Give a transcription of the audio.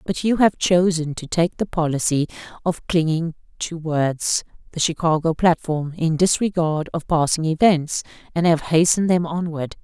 But you have chosen to take the policy of clinging towards the Chicago platform in disregard of passing events and have hastened them onward.